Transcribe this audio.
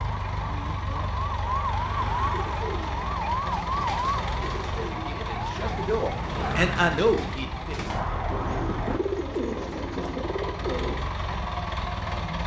It's just a door, and I know it fits.